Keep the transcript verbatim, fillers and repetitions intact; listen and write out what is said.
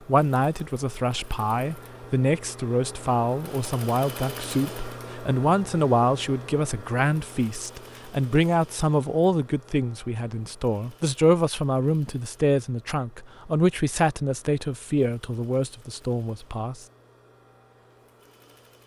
One night it was a thrush pie, the next roast fowl or some wild duck soup, and once in a while she would give us a grand feast, and bring out some of all the good things we had in store. This drove us from our room to the stairs in the trunk, on which we sat in a state of fear till the worst of the storm was past.